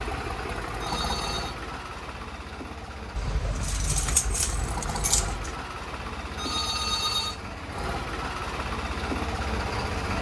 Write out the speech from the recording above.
(no speech)